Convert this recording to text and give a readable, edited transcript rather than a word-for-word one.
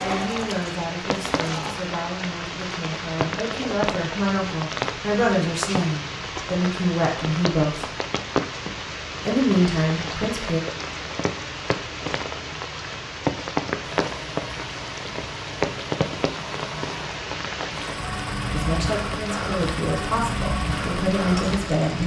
Come on, Uncle. My brothers are sleeping. Then we can wet and he both. In the meantime, Prince Pip as much like Prince Pip as possible, we put him into his bed.